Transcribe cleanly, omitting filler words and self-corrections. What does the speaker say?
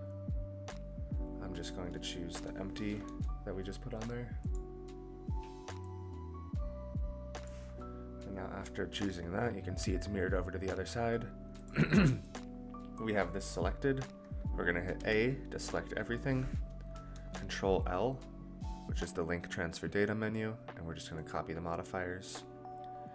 I'm just going to choose the empty that we just put on there. And now after choosing that, you can see it's mirrored over to the other side. We have this selected. We're gonna hit A to select everything, Control L, which is the link transfer data menu, and we're just gonna copy the modifiers.